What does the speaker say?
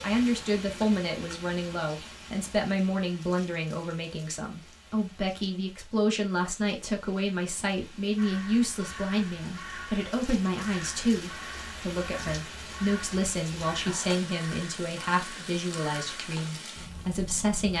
I understood the fulminate was running low, and spent my morning blundering over making some. Oh, Becky, the explosion last night took away my sight, made me a useless blind man, but it opened my eyes, too. To look at her, Noakes listened while she sang him into a half-visualized dream. As obsessing